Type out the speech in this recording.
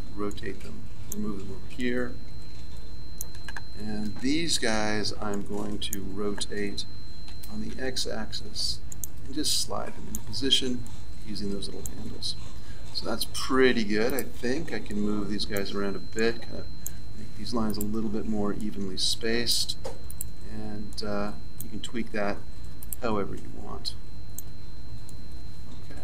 rotate them, move them over here. And these guys I'm going to rotate on the x-axis and just slide them into position using those little handles. So that's pretty good. I think I can move these guys around a bit, kind of make these lines a little bit more evenly spaced, and you can tweak that however you want.